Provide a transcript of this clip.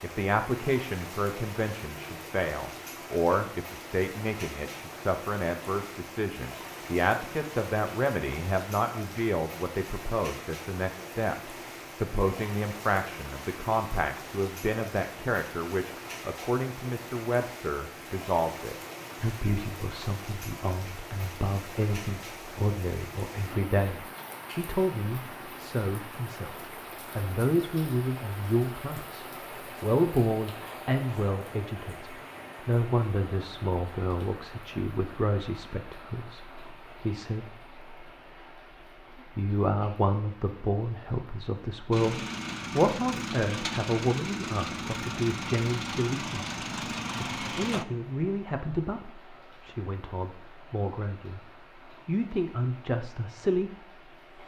if the application for a convention should fail, or if the state making it should suffer an adverse decision, the advocates of that remedy have not revealed what they proposed as the next step, supposing the infraction of the compact to have been of that character which, according to Mr. Webster, dissolved it. Her beauty was something beyond and above anything ordinary or everyday. She told me so himself, and those were women of your class, well born and well educated. No wonder this small girl looks at you with rosy spectacles, he said. You are one of the born helpers of this world. What on earth have a woman in art got to do with Jane's delusions? If anything really happened to Bubble, she went on more gravely, you think I'm just a silly,